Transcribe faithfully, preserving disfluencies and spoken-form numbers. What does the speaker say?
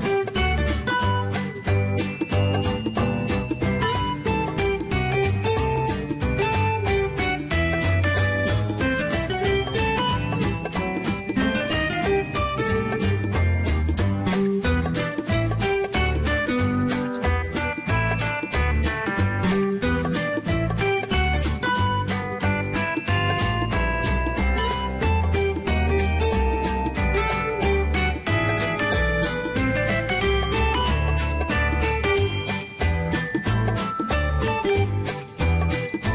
(no speech)